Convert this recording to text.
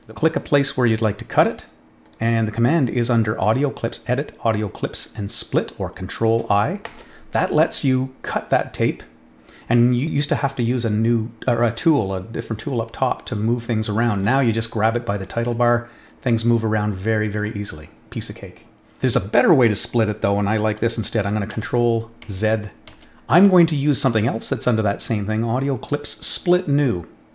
Click a place where you'd like to cut it, and the command is under Audio Clips, Edit, Audio Clips and Split, or Control-I. That lets you cut that tape, and you used to have to use a different tool up top to move things around. Now you just grab it by the title bar. Things move around very, very easily. Piece of cake. There's a better way to split it though, and I like this instead. I'm going to Control-Z. I'm going to use something else that's under that same thing, Audio Clips Split New.